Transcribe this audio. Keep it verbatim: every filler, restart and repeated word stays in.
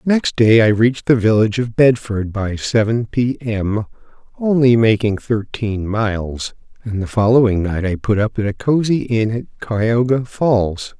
Next day I reached the village of Bedford by seven p m, only making thirteen miles, and the following night I put up at a cozy inn at Cuyahoga Falls.